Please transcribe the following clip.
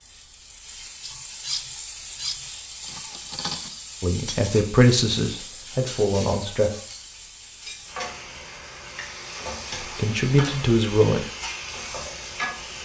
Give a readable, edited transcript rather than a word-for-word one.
as their predecessors had fallen on stress, contributed to his ruin.